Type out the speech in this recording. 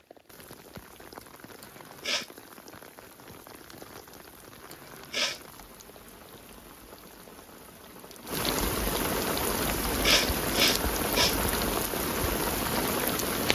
(no speech)